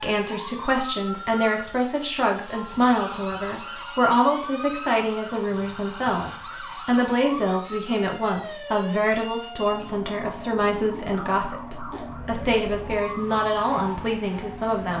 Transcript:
answers to questions, and their expressive shrugs and smiles, however, were almost as exciting as the rumors themselves, and the Blaisdells became at once a veritable storm center of surmises and gossip, a state of affairs not at all unpleasing to some of them.